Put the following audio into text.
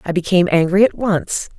I became angry at once